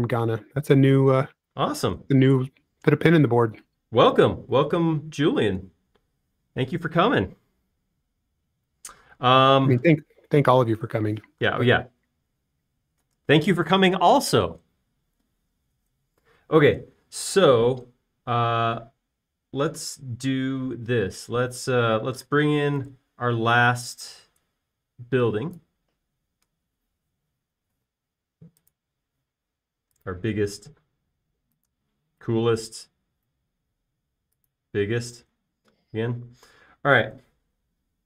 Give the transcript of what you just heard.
Ghana. That's a new awesome. A new put a pin in the board. Welcome, Julian. Thank you for coming. I mean, thank all of you for coming. Yeah. Thank you for coming also. Okay, so let's do this. Let's bring in our last building. Our biggest, coolest, biggest again. All right.